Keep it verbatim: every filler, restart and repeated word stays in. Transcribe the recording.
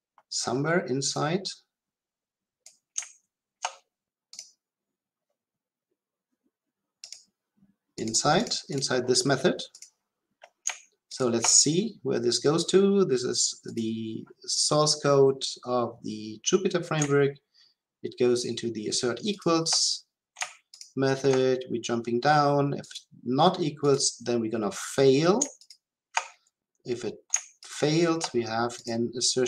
somewhere inside. Inside, inside this method. So let's see where this goes to. This is the source code of the Jupyter framework. It goes into the assert equals method. We're jumping down. If not equals, then we're gonna fail. If it failed, we have an assertion